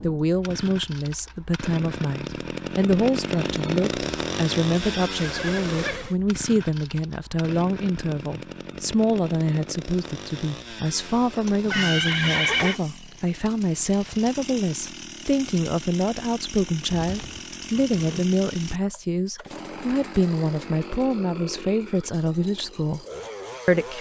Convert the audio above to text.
The wheel was motionless at the time of night, and the whole structure looked, as remembered objects will look when we see them again after a long interval, smaller than I had supposed it to be. As far from recognizing her as ever, I found myself nevertheless thinking of an odd outspoken child, living at the mill in past years, who had been one of my poor mother's favorites at our village school.